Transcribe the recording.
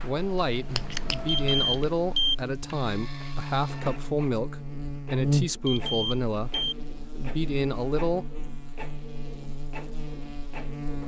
When light, beat in a little at a time a half cupful milk and a teaspoonful vanilla. Beat in a little